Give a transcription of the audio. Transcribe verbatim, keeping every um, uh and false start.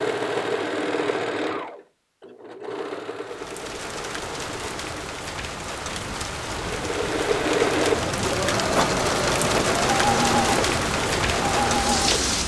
(no speech)